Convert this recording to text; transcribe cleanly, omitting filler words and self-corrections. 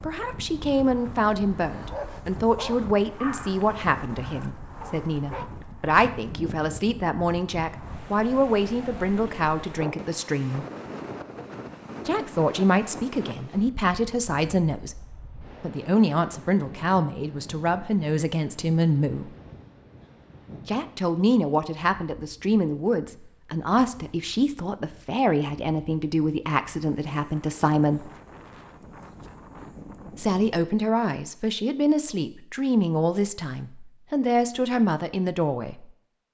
"Perhaps she came and found him burned, and thought she would wait and see what happened to him," said Nina. "But I think you fell asleep that morning, Jack, while you were waiting for Brindle Cow to drink at the stream." Jack thought she might speak again, and he patted her sides and nose. But the only answer Brindle Cow made was to rub her nose against him and moo. Jack told Nina what had happened at the stream in the woods, and asked her if she thought the fairy had anything to do with the accident that happened to Simon. Sally opened her eyes, for she had been asleep, dreaming all this time, and there stood her mother in the doorway.